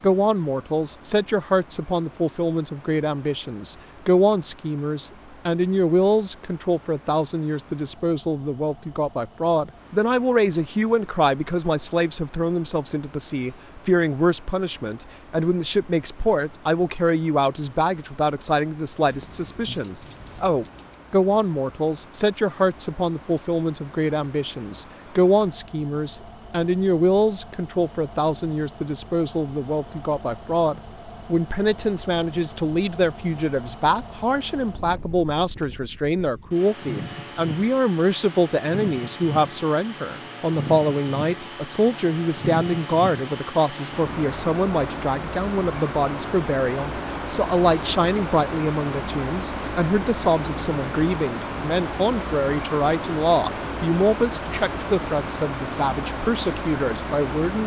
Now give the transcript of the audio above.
Go on, mortals, set your hearts upon the fulfillment of great ambitions. Go on, schemers, and in your wills control for 1,000 years the disposal of the wealth you got by fraud. Then I will raise a hue and cry because my slaves have thrown themselves into the sea, fearing worse punishment, and when the ship makes port, I will carry you out as baggage without exciting the slightest suspicion. Oh, go on, mortals, set your hearts upon the fulfillment of great ambitions. Go on, schemers, and in your wills control for 1,000 years the disposal of the wealth you got by fraud. When penitence manages to lead their fugitives back, harsh and implacable masters restrain their cruelty, and we are merciful to enemies who have surrendered. On the following night, a soldier who was standing guard over the crosses for fear someone might drag down one of the bodies for burial, saw a light shining brightly among the tombs, and heard the sobs of someone grieving. Men contrary to right and law, Eumolpus checked the threats of the savage persecutors by word and